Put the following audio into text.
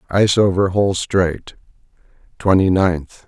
ice over hole straight. 29th.